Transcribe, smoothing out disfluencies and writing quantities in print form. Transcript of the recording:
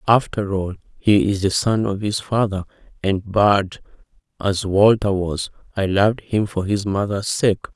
After all, he is the son of his father, and bad as Walter was, I loved him for his mother's sake.